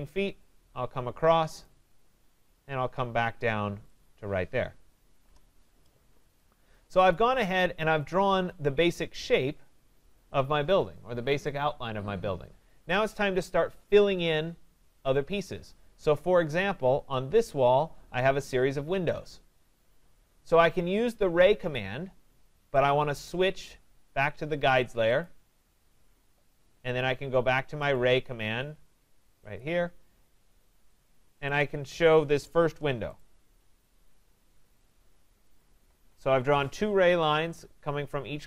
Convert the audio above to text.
feet, I'll come across, and I'll come back down to right there. So I've gone ahead and I've drawn the basic shape of my building, or the basic outline of my building. Now it's time to start filling in other pieces. So for example, on this wall, I have a series of windows. So I can use the ray command, but I want to switch back to the guides layer. And then I can go back to my ray command right here. And I can show this first window. So I've drawn 2 ray lines coming from each